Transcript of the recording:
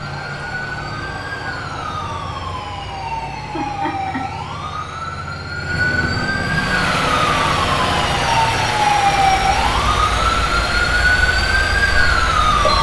(no speech)